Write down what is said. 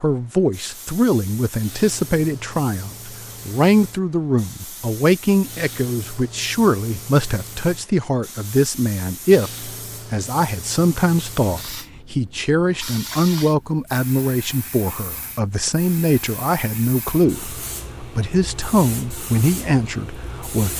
Her voice, thrilling with anticipated triumph, rang through the room, awaking echoes which surely must have touched the heart of this man if, as I had sometimes thought, he cherished an unwelcome admiration for her, of the same nature I had no clue. But his tone, when he answered, was